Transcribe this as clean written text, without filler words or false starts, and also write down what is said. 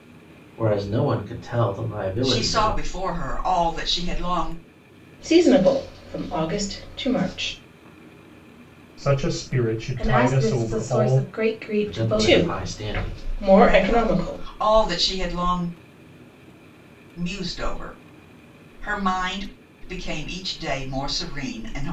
whereas no one could tell the liability. She saw before her all that she had longed. Seasonable, from August to March. Such a spirit should tide us over all. A source of great grief to both. 2. More economical. All that she had long mused over. Her mind became each day more serene and